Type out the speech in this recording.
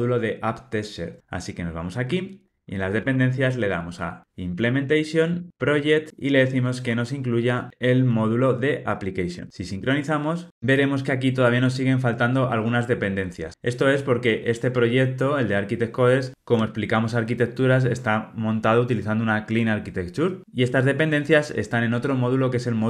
módulo de apt test shared. Así que nos vamos aquí y en las dependencias le damos a Implementation, Project y le decimos que nos incluya el módulo de Application. Si sincronizamos, veremos que aquí todavía nos siguen faltando algunas dependencias. Esto es porque este proyecto, el de Architect Codes, como explicamos arquitecturas, está montado utilizando una Clean Architecture y estas dependencias están en otro módulo que es el módulo